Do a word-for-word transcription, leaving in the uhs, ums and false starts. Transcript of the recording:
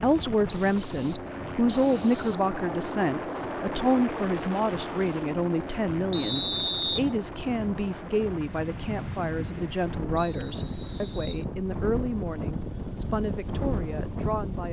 Ellsworth Remsen, whose old Knickerbocker descent atoned for his modest rating at only ten millions, ate his canned beef gaily by the campfires of the Gentle Riders. In the early morning spun a victoria drawn by